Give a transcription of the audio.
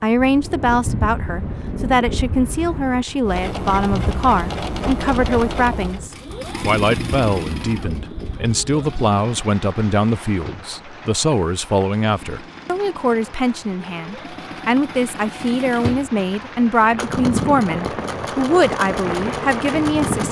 I arranged the ballast about her so that it should conceal her as she lay at the bottom of the car, and covered her with wrappings. Twilight fell and deepened, and still the plows went up and down the fields, the sowers following after. Only a quarter's pension in hand, and with this I feed Erwin as maid and bribe the Queen's foreman, who would, I believe, have given me assistance